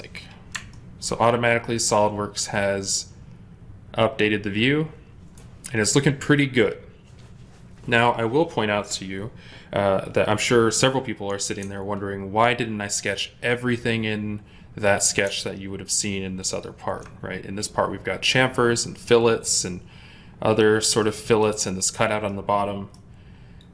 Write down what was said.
like. So automatically SOLIDWORKS has updated the view, and it's looking pretty good. Now I will point out to you that I'm sure several people are sitting there wondering, why didn't I sketch everything in that sketch that you would have seen in this other part, right? In this part we've got chamfers and fillets and other sort of fillets and this cutout on the bottom.